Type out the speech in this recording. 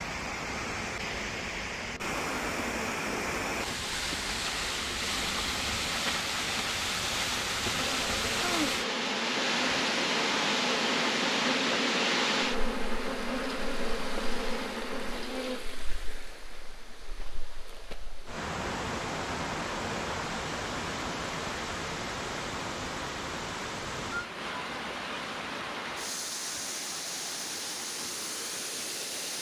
(no speech)